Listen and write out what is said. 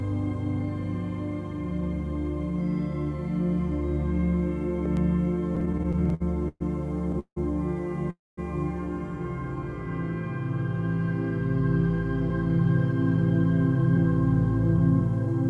(no speech)